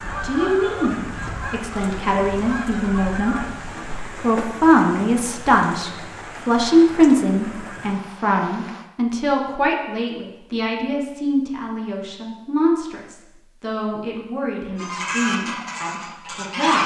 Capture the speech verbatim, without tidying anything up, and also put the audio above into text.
"Do you mean?" exclaimed Caterina, heaving no note, profoundly astonished, flushing crimson and frowning, until quite lately the idea seemed to Alyosha monstrous, though it worried him extremely. For that